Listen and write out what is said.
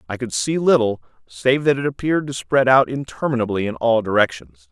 I could see little, save that it appeared to spread out interminably in all directions.